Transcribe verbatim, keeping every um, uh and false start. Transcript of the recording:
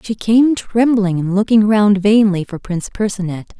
She came trembling and looking round vainly for Prince Percinet.